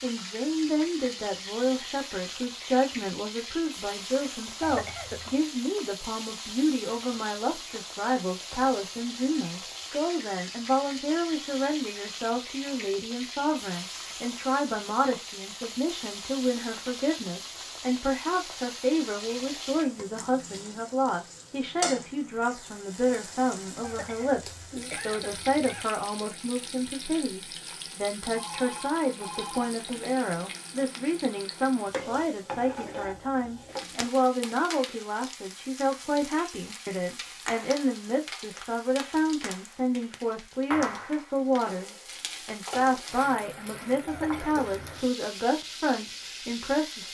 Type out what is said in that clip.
In vain then did that royal shepherd, whose judgment was approved by Zeus himself, give me the palm of beauty over my lustrous rivals Pallas and Juno. Go then, and voluntarily surrender yourself to your lady and sovereign, and try by modesty and submission to win her forgiveness, and perhaps her favor will restore you the husband you have lost. He shed a few drops from the bitter fountain over her lips, though the sight of her almost moved him to pity. Then touched her side with the point of his arrow. This reasoning somewhat quieted Psyche for a time, and while the novelty lasted, she felt quite happy with it, and in the midst discovered a fountain, sending forth clear and crystal waters, and fast by a magnificent palace, whose august front impressed the